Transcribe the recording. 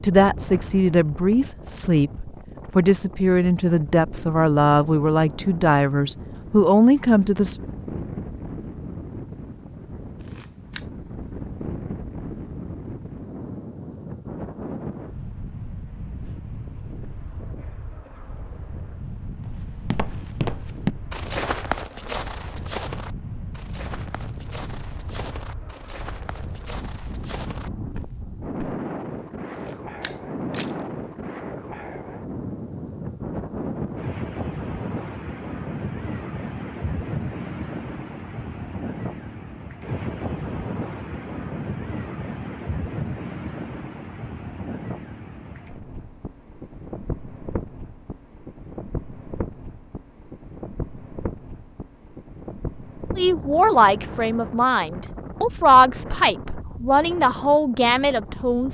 To that succeeded a brief sleep, for disappearing into the depths of our love, we were like two divers who only come to the warlike frame of mind. Bullfrog's pipe, running the whole gamut of tones